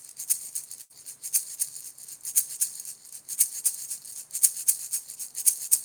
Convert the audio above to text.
(no speech)